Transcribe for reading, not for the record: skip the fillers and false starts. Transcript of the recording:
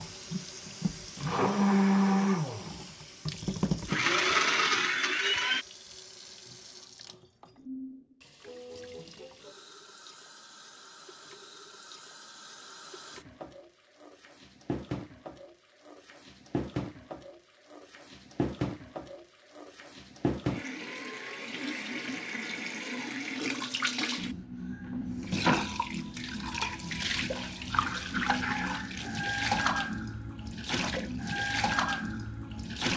(no speech)